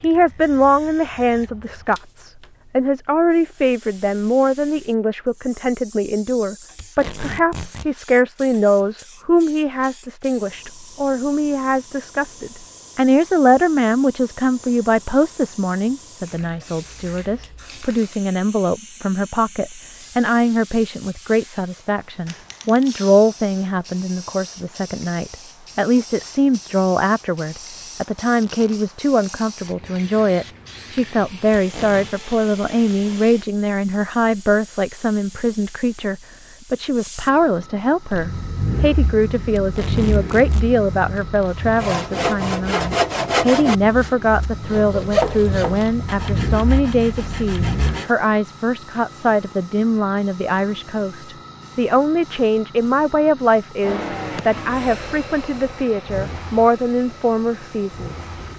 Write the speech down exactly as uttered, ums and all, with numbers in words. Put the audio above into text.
He has been long in the hands of the Scots, and has already favoured them more than the English will contentedly endure. But perhaps he scarcely knows whom he has distinguished, or whom he has disgusted. "And here's a letter, ma'am, which has come for you by post this morning," said the nice old stewardess, producing an envelope from her pocket, and eyeing her patient with great satisfaction. One droll thing happened in the course of the second night. At least it seemed droll afterward. At the time Katy was too uncomfortable to enjoy it. She felt very sorry for poor little Amy, raging there in her high berth like some imprisoned creature, but she was powerless to help her. Katy grew to feel as if she knew a great deal about her fellow travellers as time went on. Katy never forgot the thrill that went through her when, after so many days of sea, her eyes first caught sight of the dim line of the Irish coast. "The only change in my way of life is, that I have frequented the theatre more than in former seasons.